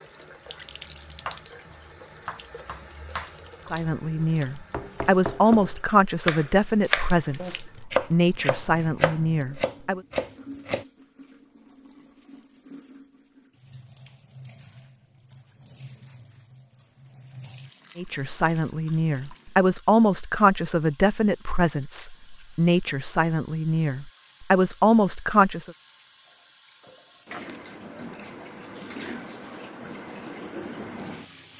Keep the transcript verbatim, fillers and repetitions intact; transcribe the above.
Silently near. I was almost conscious of a definite presence. Nature silently near. I was... Nature silently near. I was almost conscious of a definite presence. Nature silently near. I was almost conscious of...